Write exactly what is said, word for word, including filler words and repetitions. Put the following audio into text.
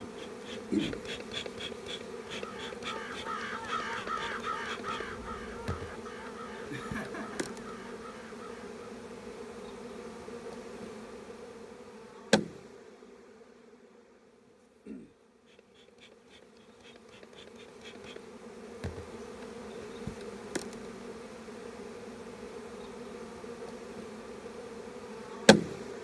(no speech)